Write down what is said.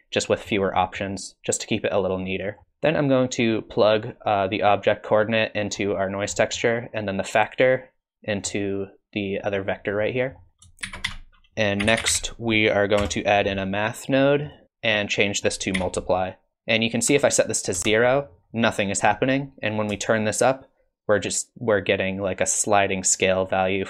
just with fewer options, just to keep it a little neater. Then I'm going to plug the object coordinate into our noise texture, and then the factor into the other vector right here. And next we are going to add in a math node and change this to multiply. And you can see if I set this to 0, nothing is happening. And when we turn this up, we're getting like a sliding scale value